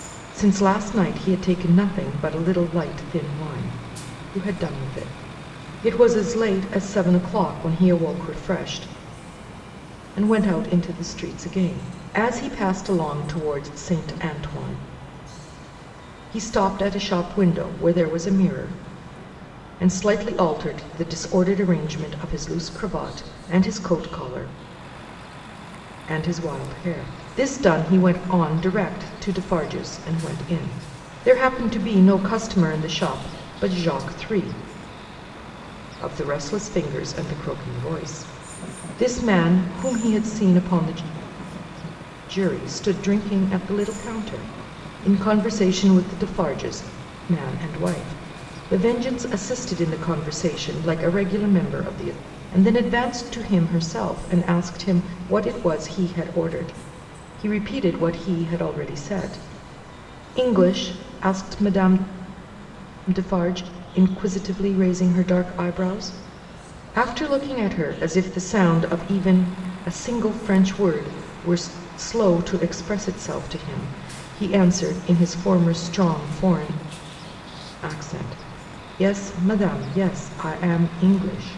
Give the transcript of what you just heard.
Since last night he had taken nothing but a little light, thin wine. Who had done with it? It was as late as 7 o'clock when he awoke refreshed, and went out into the streets again. As he passed along towards Saint Antoine, he stopped at a shop window where there was a mirror, and slightly altered the disordered arrangement of his loose cravat and his coat collar and his wild hair. This done, he went on direct to Defarge's and went in. There happened to be no customer in the shop but Jacques III, of the restless fingers and the croaking voice. This man, whom he had seen upon the jury, stood drinking at the little counter, in conversation with the Defarges, man and wife. The Vengeance assisted in the conversation like a regular member of the, and then advanced to him herself and asked him what it was he had ordered. He repeated what he had already said. English? Asked Madame Defarge, inquisitively raising her dark eyebrows. After looking at her as if the sound of even a single French word were slow to express itself to him, he answered in his former strong foreign accent, "Yes, madame, yes, I am English."